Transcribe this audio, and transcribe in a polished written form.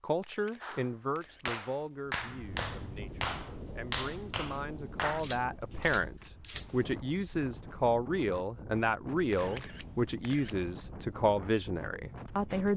Culture inverts the vulgar view of nature and brings to mind to call that apparent, which it uses to call real, and that real, which it uses to call visionary. They heard